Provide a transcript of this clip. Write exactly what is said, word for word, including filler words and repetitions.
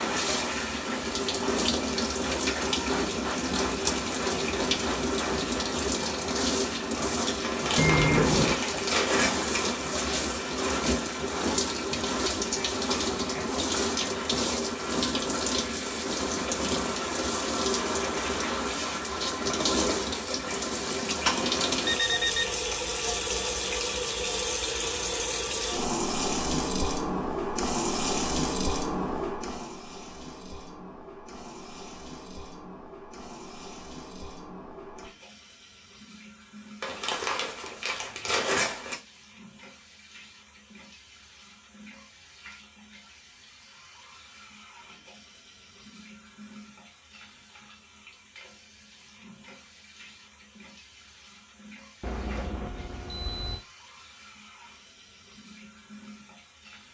(no speech)